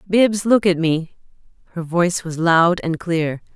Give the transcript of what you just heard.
"Bibbs, look at me." Her voice was loud and clear.